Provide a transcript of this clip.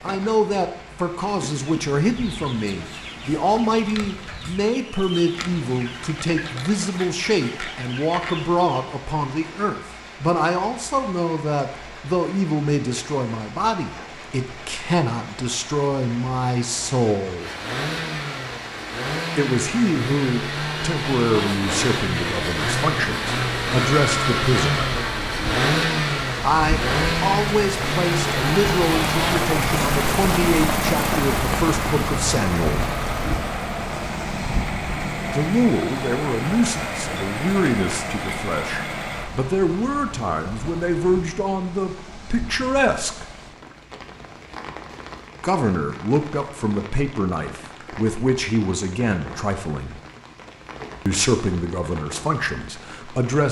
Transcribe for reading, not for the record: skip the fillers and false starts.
I know that for causes which are hidden from me, the Almighty may permit evil to take visible shape and walk abroad upon the earth. But I also know that though evil may destroy my body, it cannot destroy my soul. It was he who, temporarily usurping the governor's functions, addressed the prisoner. I always placed a literal interpretation on the 28th chapter of the first book of Samuel. To rule, they were a nuisance and a weariness to the flesh, but there were times when they verged on the picturesque. Governor looked up from the paper knife with which he was again trifling. Usurping the governor's functions, addressed